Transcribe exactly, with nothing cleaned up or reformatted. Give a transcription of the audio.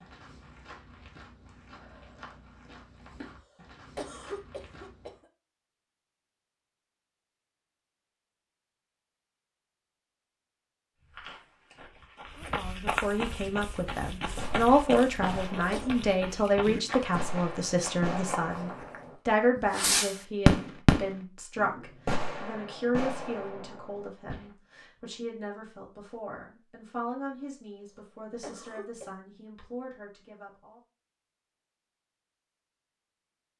Before he came up with them, and all four traveled night and day till they reached the castle of the Sister of the Sun. Daggered back as if he had been struck, and then a curious feeling took hold of him, which he had never felt before, and falling on his knees before the Sister of the Sun, he implored her to give up all